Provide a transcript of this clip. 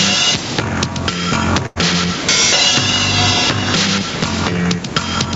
(no speech)